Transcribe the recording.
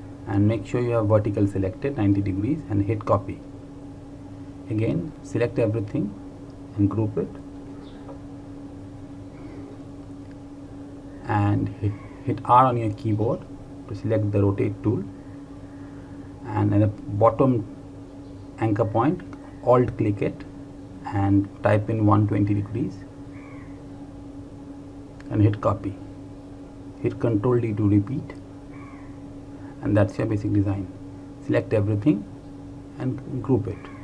and make sure you have vertical selected 90 degrees and hit copy. Again select everything and group it and hit R on your keyboard to select the rotate tool, and at the bottom anchor point alt click it and type in 120 degrees and hit copy. Hit Ctrl D to repeat, and that's your basic design. Select everything and group it.